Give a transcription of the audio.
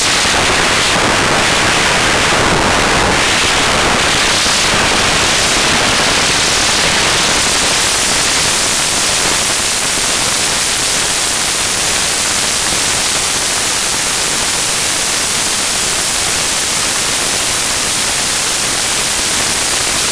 (no speech)